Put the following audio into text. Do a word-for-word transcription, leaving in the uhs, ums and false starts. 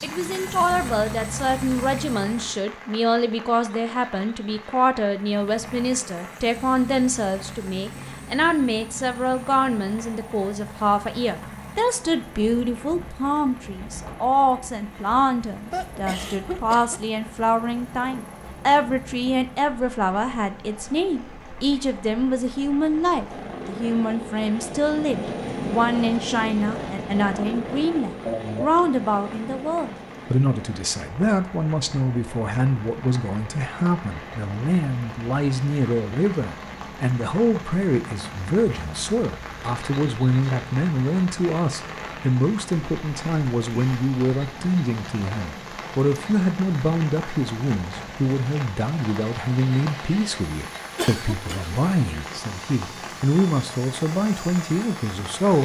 It was intolerable that certain regiments should, merely because they happened to be quartered near Westminster, take on themselves to make and unmake several governments in the course of half a year. There stood beautiful palm trees, oaks and plantains. There stood parsley and flowering thyme. Every tree and every flower had its name. Each of them was a human life. The human frame still lived, one in China and another in Greenland, round about in the world. But in order to decide that, one must know beforehand what was going to happen. The land lies near a river, and the whole prairie is virgin soil. Afterwards, when that man went to us, the most important time was when we were attending to him. For if you had not bound up his wounds, he would have died without having made peace with you. The people are buying, said he, and we must also buy twenty acres or so.